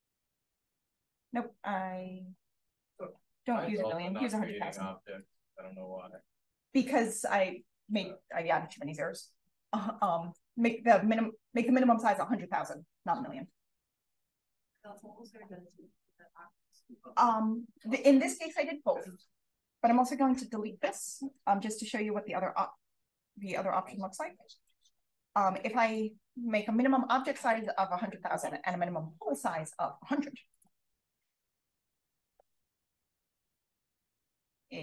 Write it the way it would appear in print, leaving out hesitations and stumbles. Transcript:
Nope, I don't use a million, use 100,000. I don't know why. Because I added too many zeros. Make the minimum size 100,000, not a million. In this case, I did both, but I'm also going to delete this just to show you what the other option looks like. If I make a minimum object size of 100,000 and a minimum whole size of 100.